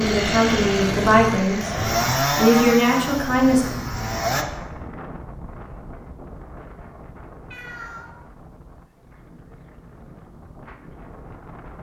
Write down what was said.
in the company of the bikers, and if your natural kindness